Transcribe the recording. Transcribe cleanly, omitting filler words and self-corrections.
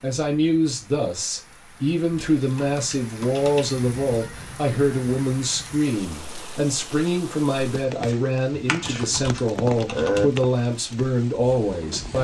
As I mused thus, even through the massive walls of the vault, I heard a woman scream, and springing from my bed, I ran into the central hall where the lamps burned always.